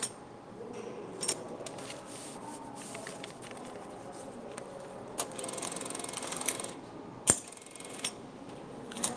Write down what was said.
(no speech)